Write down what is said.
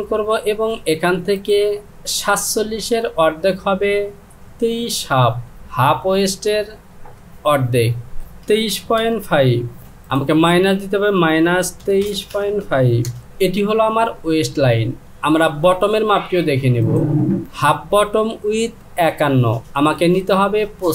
করব এবং এখান থেকে 47 এর অর্ধেক হবে 23 হাফ, হাফ ওয়েস্টের অর্ধেক 23.5, আমাকে মাইনাস দিতে হবে -23.5। এটি হলো আমার ওয়েস্ট লাইন। আমরা বটমের মাপটিও দেখে নেব। হাফ বটম উইথ 51, আমাকে নিতে হবে